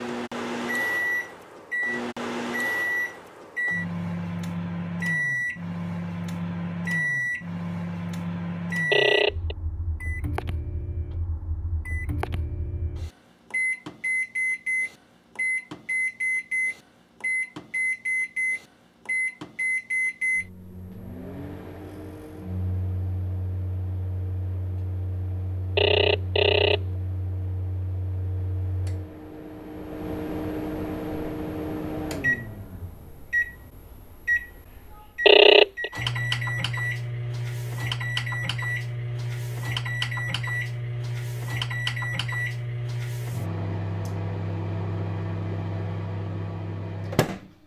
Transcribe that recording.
(no speech)